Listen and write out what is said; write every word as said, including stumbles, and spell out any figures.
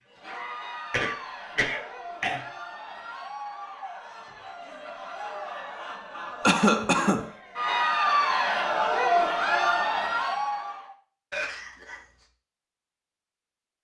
(no speech)